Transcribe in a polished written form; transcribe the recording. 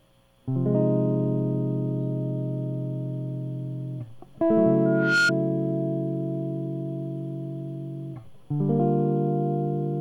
(no speech)